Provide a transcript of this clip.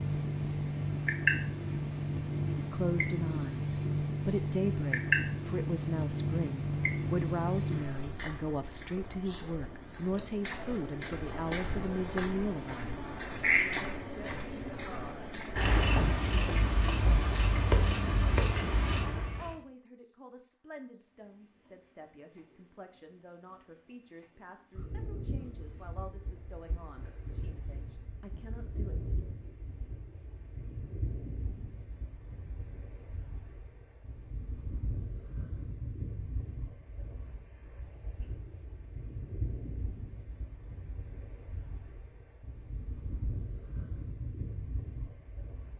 closed an eye, but at daybreak, for it was now spring, would rouse Mary and go off straight to his work, nor taste food until the hour for the midday meal arrived. Always heard it called a splendid stone, said Sepia, whose complexion, though not her features, passed through several changes while all this was going on. She was anxious. I cannot do it.